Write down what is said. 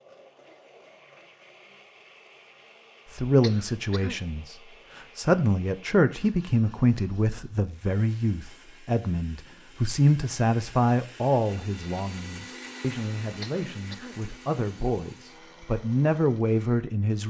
thrilling situations. Suddenly, at church, he became acquainted with the very youth, Edmund, who seemed to satisfy all his longings. Occasionally had relations with other boys, but never wavered in his